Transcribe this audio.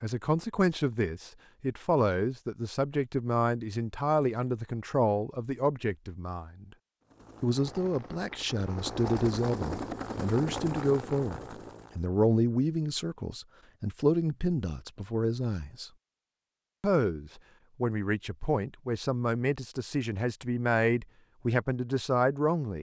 As a consequence of this, it follows that the subjective mind is entirely under the control of the objective mind. It was as though a black shadow stood at his elbow and urged him to go forward, and there were only weaving circles and floating pin dots before his eyes. Suppose, when we reach a point where some momentous decision has to be made, we happen to decide wrongly.